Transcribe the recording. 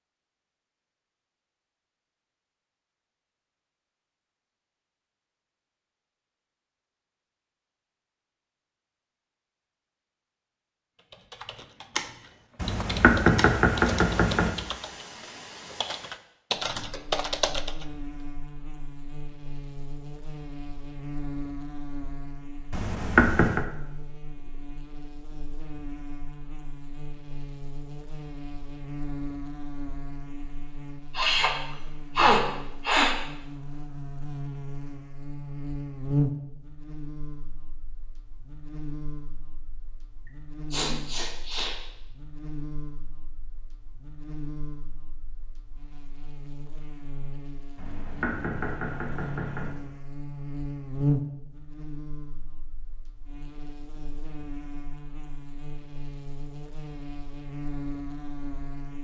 (no speech)